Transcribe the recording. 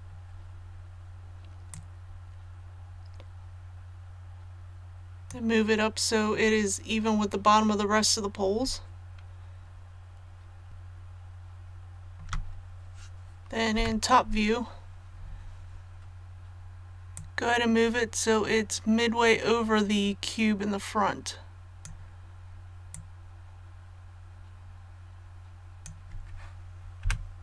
And move it up so it is even with the bottom of the rest of the poles. Then in top view, go ahead and move it so it's midway over the cube in the front.